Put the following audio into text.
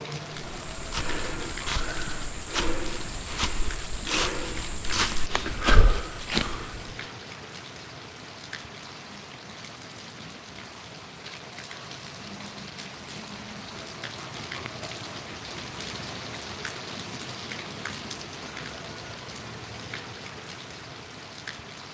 (no speech)